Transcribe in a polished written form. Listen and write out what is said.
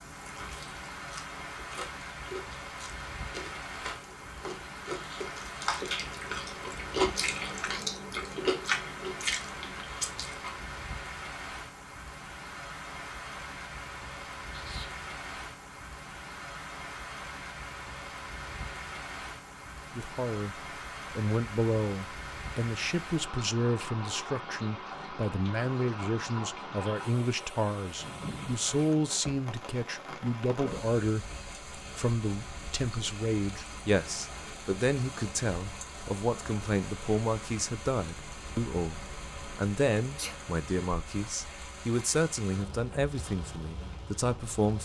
Horror and went below, and the ship was preserved from destruction by the manly exertions of our English tars, whose souls seemed to catch redoubled ardor from the tempest's rage. Yes, but then he could tell of what complaint the poor Marquise had died, all. And then, my dear Marquise, he would certainly have done everything for me that I performed